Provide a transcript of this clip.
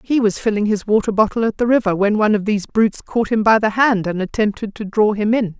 He was filling his water bottle at the river when one of these brutes caught him by the hand and attempted to draw him in.